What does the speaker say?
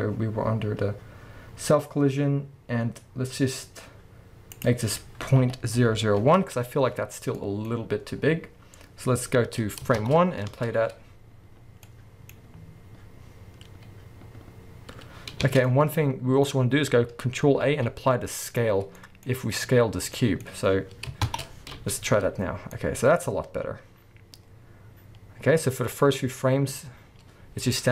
We were under the self-collision, and let's just make this 0.001 because I feel like that's still a little bit too big. So let's go to frame 1 and play that. Okay, and one thing we also want to do is go Control A and apply the scale if we scale this cube. So let's try that now. Okay, so that's a lot better. Okay, so for the first few frames, it's just